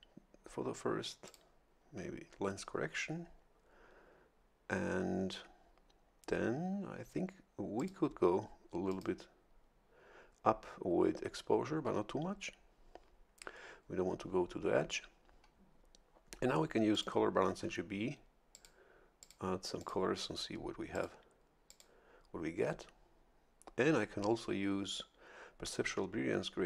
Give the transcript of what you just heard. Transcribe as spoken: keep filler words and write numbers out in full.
for the first, maybe lens correction, and then I think we could go a little bit up with exposure, but not too much. We don't want to go to the edge. And now we can use color balance N G B, add some colors and see what we have, what we get. And I can also use perceptual brilliance gradient